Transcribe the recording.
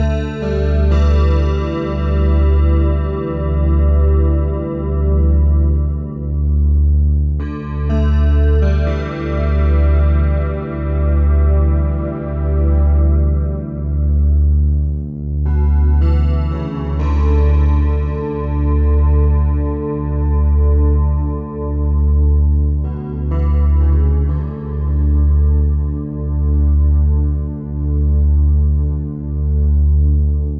(no speech)